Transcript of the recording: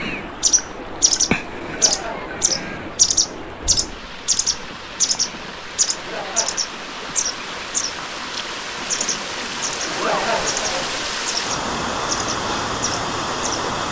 (no speech)